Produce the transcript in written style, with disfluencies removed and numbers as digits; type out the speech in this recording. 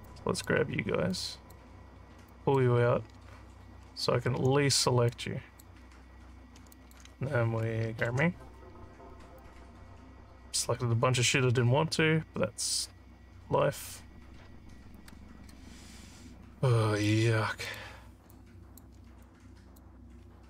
Let's grab you guys. Pull you out so I can at least select you. And we grab me. Selected a bunch of shit I didn't want to, but that's life. Oh, yuck.